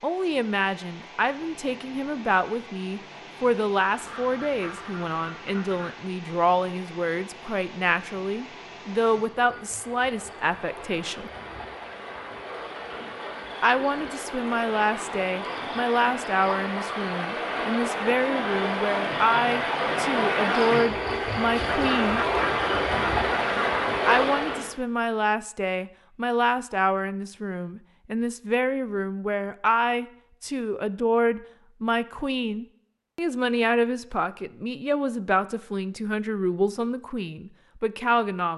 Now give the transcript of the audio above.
Only imagine, I've been taking him about with me for the last 4 days, he went on, indolently drawling his words quite naturally, though without the slightest affectation. I wanted to spend my last day, my last hour in this room, in this very room where I, too, adored my queen. I wanted to spend my last day, my last hour in this room, in this very room where I, too, adored my queen. Taking his money out of his pocket, Mitya was about to fling 200 rubles on the queen, but Kalganov